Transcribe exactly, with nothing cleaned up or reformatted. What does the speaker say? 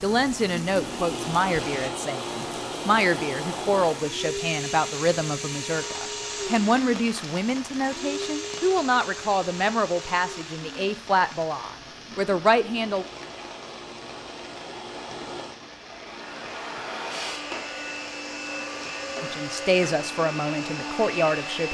Gilens in a note quotes Meyerbeer as saying, Meyerbeer, who quarreled with Chopin about the rhythm of a mazurka, "Can one reduce women to notation? Who will not recall the memorable passage in the A-flat ballade, where the right handle stays us for a moment in the courtyard of Chopin